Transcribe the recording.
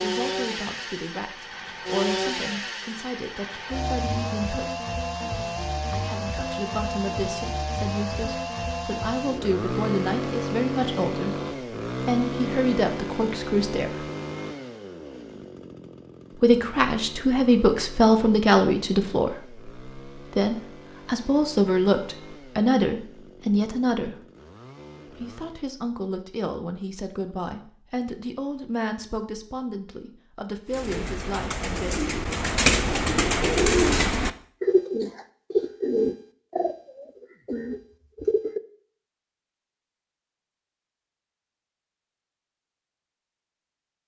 There's also a dark speeded rat, or something, inside it that nobody even touched. I haven't got to the bottom of this yet, said Eustace, but I will do before the night is very much older. And he hurried up the corkscrew stair. With a crash, 2 heavy books fell from the gallery to the floor. Then, as Bolsover looked, another, and yet another. He thought his uncle looked ill when he said goodbye, and the old man spoke despondently of the failure of his life and